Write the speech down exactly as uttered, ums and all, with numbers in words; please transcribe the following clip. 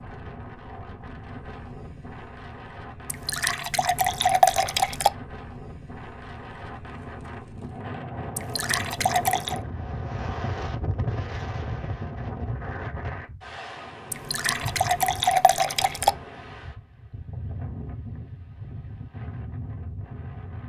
(no speech)